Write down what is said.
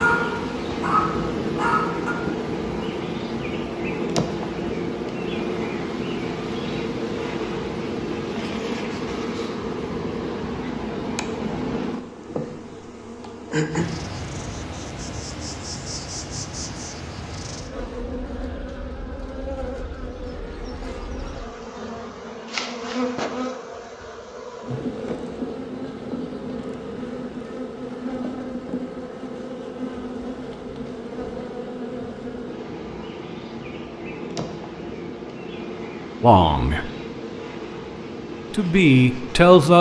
Long. To be tells us